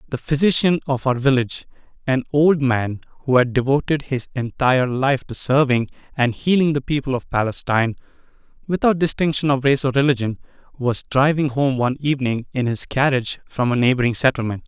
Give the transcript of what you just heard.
the physician of our village, an old man who had devoted his entire life to serving and healing the people of Palestine, without distinction of race or religion, was driving home one evening in his carriage from a neighboring settlement.